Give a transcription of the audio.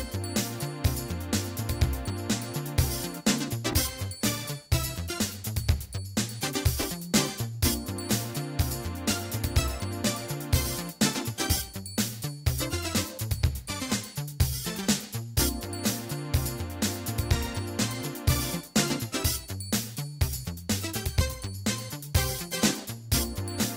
(no speech)